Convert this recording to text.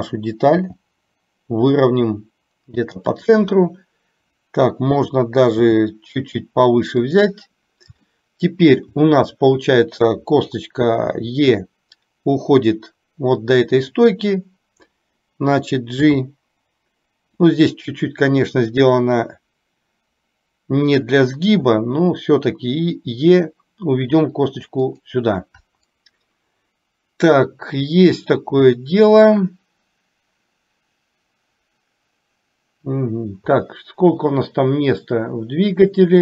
нашу деталь выровняем где-то по центру. Так, можно даже чуть-чуть повыше взять. Теперь у нас получается косточка Е уходит вот до этой стойки. Значит, G. Ну, здесь чуть-чуть, конечно, сделано не для сгиба, но все-таки Е уведем косточку сюда. Так, есть такое дело. Так, сколько у нас там места в двигателе?